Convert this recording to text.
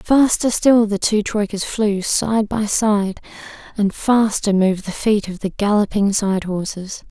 Faster still the two troikas flew side by side, and faster moved the feet of the galloping side horses.